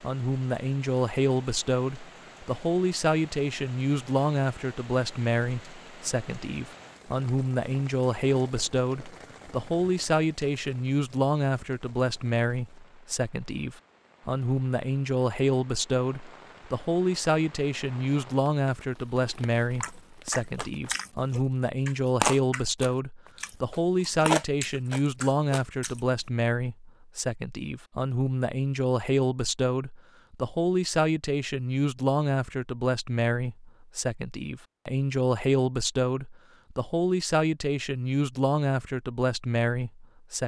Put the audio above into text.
on whom the angel hail bestowed, the holy salutation used long after to blessed Mary, second Eve, on whom the angel hail bestowed, the holy salutation used long after to blessed Mary, second Eve, on whom the angel hail bestowed, the holy salutation used long after to blessed Mary, second Eve, on whom the angel hail bestowed, the holy salutation used long after to blessed Mary, second Eve, on whom the angel hail bestowed, the holy salutation used long after to blessed Mary, second Eve, angel hail bestowed, the holy salutation used long after to blessed Mary,